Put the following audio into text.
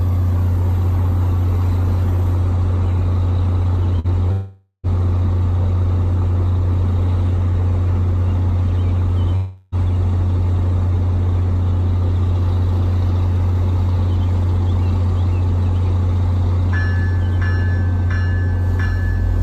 (no speech)